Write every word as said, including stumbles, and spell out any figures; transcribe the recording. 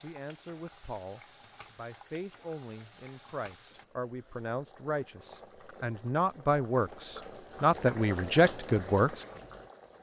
We answer with Paul, by faith only in Christ are we pronounced righteous, and not by works, not that we reject good works,